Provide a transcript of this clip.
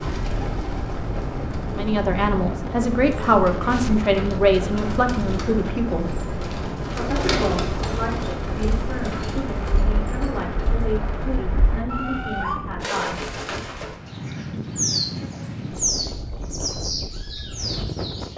Many other animals, has a great power of concentrating the rays and reflecting them through the pupil.